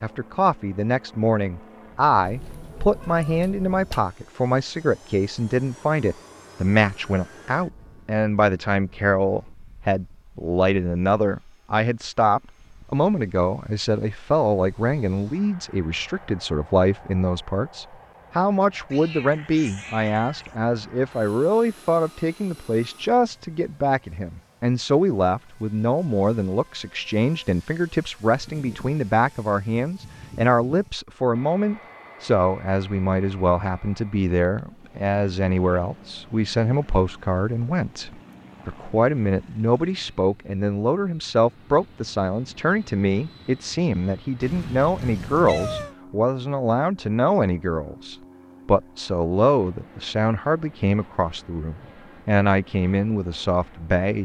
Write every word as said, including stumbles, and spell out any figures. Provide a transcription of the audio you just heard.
After coffee the next morning, I put my hand into my pocket for my cigarette case and didn't find it. The match went out, and by the time Carol had lighted another, I had stopped. A moment ago, I said a fellow like Rangan leads a restricted sort of life in those parts. How much would the rent be? I asked, as if I really thought of taking the place just to get back at him. And so we left, with no more than looks exchanged and fingertips resting between the back of our hands and our lips for a moment. So, as we might as well happen to be there as anywhere else, we sent him a postcard and went. For quite a minute, nobody spoke, and then Loder himself broke the silence, turning to me. It seemed that he didn't know any girls, wasn't allowed to know any girls, but so low that the sound hardly came across the room. And I came in with a soft bay